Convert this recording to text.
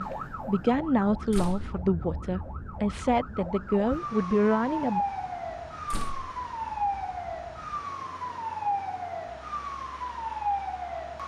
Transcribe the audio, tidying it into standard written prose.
began now to long for the water, and said that the girl would be running about